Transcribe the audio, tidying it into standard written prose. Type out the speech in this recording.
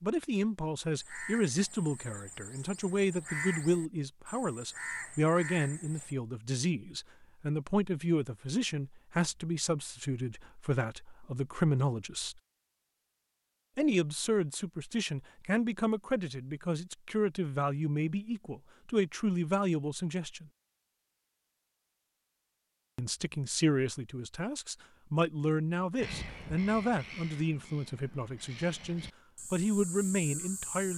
But if the impulse has irresistible character in such a way that the good will is powerless, we are again in the field of disease, and the point of view of the physician has to be substituted for that of the criminologist. Any absurd superstition can become accredited because its curative value may be equal to a truly valuable suggestion. In sticking seriously to his tasks, might learn now this and now that under the influence of hypnotic suggestions, but he would remain entirely